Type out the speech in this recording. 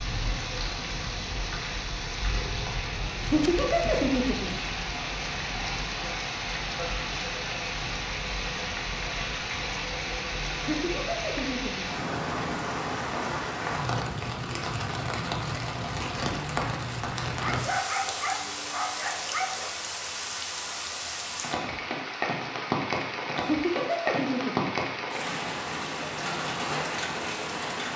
(no speech)